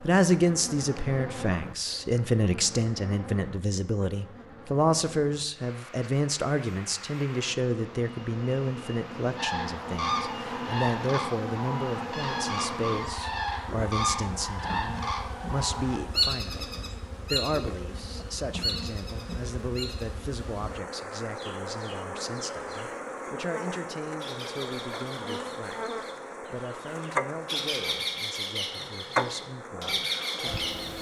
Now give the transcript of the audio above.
But as against these apparent facts, infinite extent and infinite divisibility, philosophers have advanced arguments tending to show that there could be no infinite collections of things, and that therefore the number of points in space, or of instants in time, must be finite. There are beliefs, such for example, as the belief that physical objects exactly resemble our sense data, which are entertained until we begin to reflect, but are found to melt away in subjective or close inquiry.